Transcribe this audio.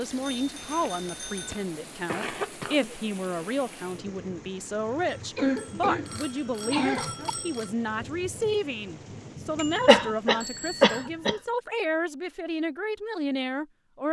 this morning to call on the pretended count. If he were a real count, he wouldn't be so rich. But, would you believe it? He was not receiving. So the master of Monte Cristo gives himself airs befitting a great millionaire.